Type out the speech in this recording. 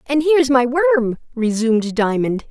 "And here's my worm," resumed Diamond.